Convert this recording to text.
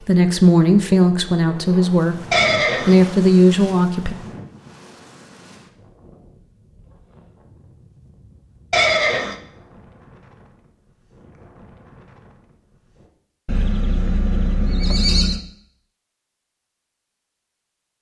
The next morning, Felix went out to his work, and after the usual occupation,